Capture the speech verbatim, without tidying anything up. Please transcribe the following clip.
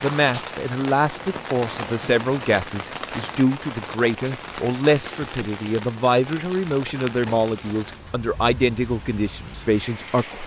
The mass and elastic force of the several gases is due to the greater or less rapidity of the vibratory motion of their molecules under identical conditions. Observations are